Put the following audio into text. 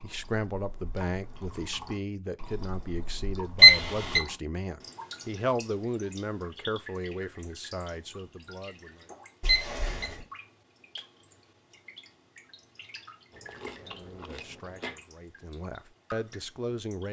He scrambled up the bank with a speed that could not be exceeded by a bloodthirsty man. He held the wounded member carefully away from his side so that the blood would not gathering the stragglers right and left. Disclosing